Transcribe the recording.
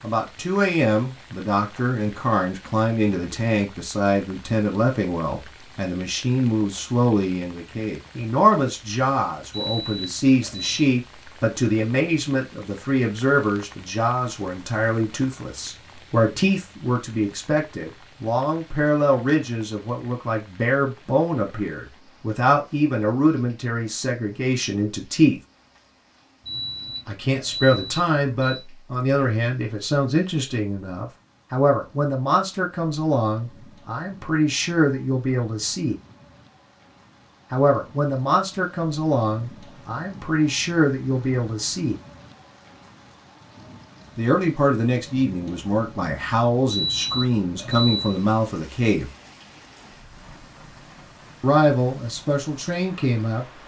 About 2 a.m., the doctor and Carnes climbed into the tank beside Lieutenant Leffingwell, and the machine moved slowly into the cave. Enormous jaws were open to seize the sheep, but to the amazement of the 3 observers, the jaws were entirely toothless. Where teeth were to be expected, long parallel ridges of what looked like bare bone appeared, without even a rudimentary segregation into teeth. I can't spare the time, but on the other hand, if it sounds interesting enough. However, when the monster comes along, I'm pretty sure that you'll be able to see. The early part of the next evening was marked by howls and screams coming from the mouth of the cave. Arrival, a special train came up